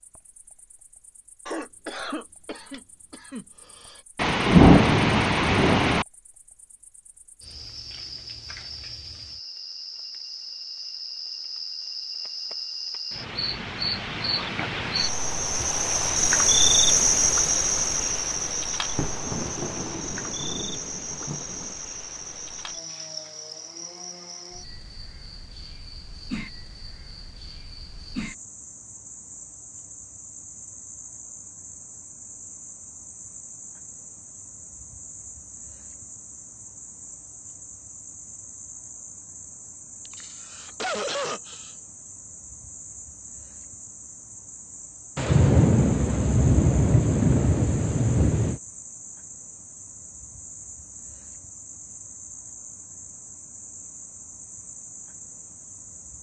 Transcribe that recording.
(no speech)